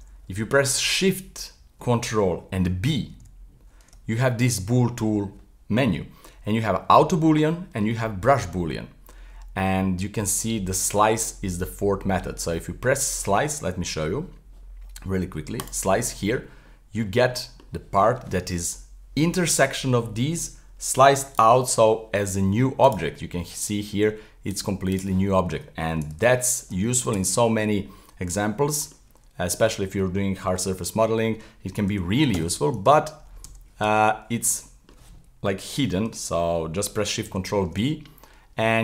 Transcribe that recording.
If you press Shift, Control and B, you have this bool tool menu, and you have auto boolean and you have brush boolean. And you can see the slice is the fourth method. So if you press slice, let me show you really quickly, slice here, you get the part that is intersection of these sliced out, so as a new object. You can see here it's completely new object, and that's useful in so many examples, especially if you're doing hard surface modeling. It can be really useful, but it's like hidden. So just press Shift Control B and